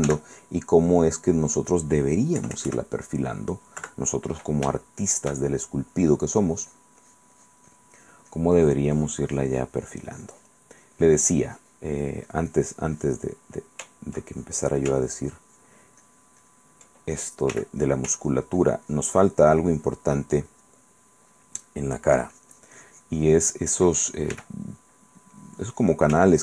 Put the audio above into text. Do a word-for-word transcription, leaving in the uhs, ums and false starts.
y cómo es que nosotros deberíamos irla perfilando, nosotros como artistas del esculpido que somos, cómo deberíamos irla ya perfilando. Le decía, eh, antes, antes de, de, de que empezara yo a decir esto de, de la musculatura, nos falta algo importante en la cara, y es esos, eh, esos como canales